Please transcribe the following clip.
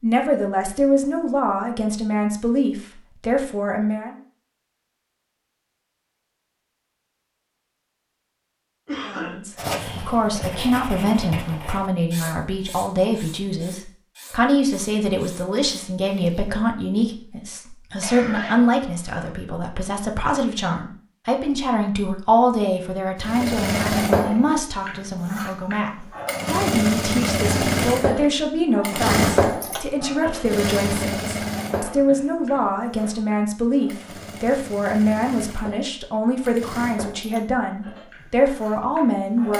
Nevertheless, there was no law against a man's belief. Therefore, a man... Of course, I cannot prevent him from promenading on our beach all day if he chooses. Connie used to say that it was delicious and gave me a piquant uniqueness, a certain unlikeness to other people that possessed a positive charm. I've been chattering to her all day, for there are times when I must talk to someone or go mad. Why do you teach this people that there shall be no crowds, to interrupt their rejoicings? There was no law against a man's belief. Therefore, a man was punished only for the crimes which he had done. Therefore, all men were